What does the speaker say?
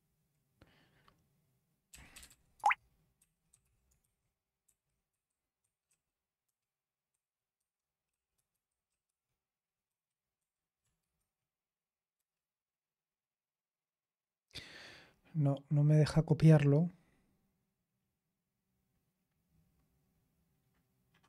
No me deja copiarlo.